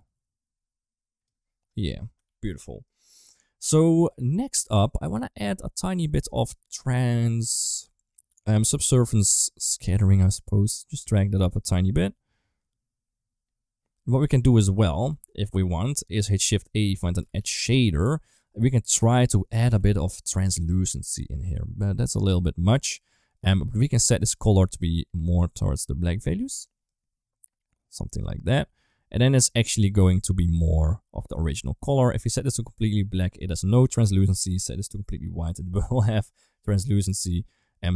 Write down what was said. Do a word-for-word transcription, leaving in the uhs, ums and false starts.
Yeah, beautiful. So next up, I want to add a tiny bit of trans um, subsurface scattering, I suppose. Just drag that up a tiny bit. What we can do as well, if we want, is hit Shift A, find an edge shader. We can try to add a bit of translucency in here, but that's a little bit much. Um, but we can set this color to be more towards the black values. Something like that. And then it's actually going to be more of the original color. If we set this to completely black, it has no translucency. Set this to completely white, it will have translucency. And